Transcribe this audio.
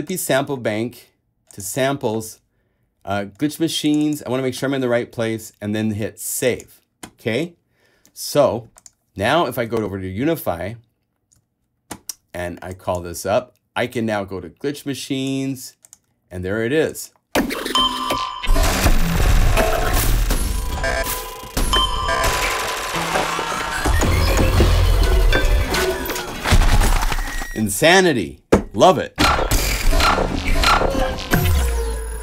sample bank to samples, glitch machines. I want to make sure I'm in the right place and then hit save. Okay. So now if I go over to Unify and I call this up, I can now go to glitch machines and there it is. Insanity. Love it.